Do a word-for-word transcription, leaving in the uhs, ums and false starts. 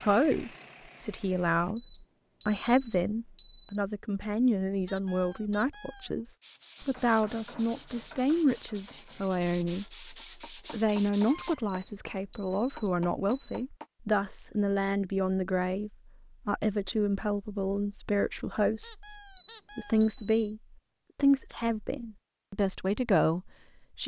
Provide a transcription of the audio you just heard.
"Ho!" said he aloud, "I have, then, another companion in these unworldly night watches. But thou dost not disdain riches, O Ione. They know not what life is capable of who are not wealthy. Thus, in the land beyond the grave, are ever two impalpable and spiritual hosts, the things to be, the things that have been." The best way to go, she